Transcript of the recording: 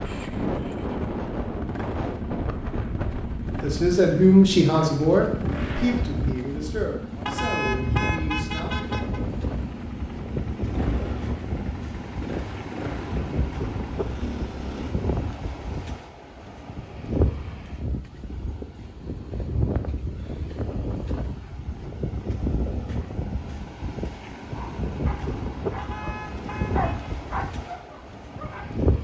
The citizen whom she has aboard heaved to me with a stir, so he is now.